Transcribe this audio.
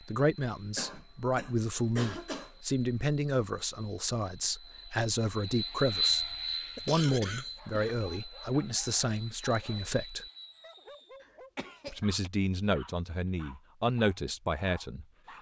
The great mountains, bright with the full moon, seemed impending over us on all sides, as over a deep crevice. One morning, very early, I witnessed the same striking effect. Mrs. Dean's note onto her knee, unnoticed by Hareton.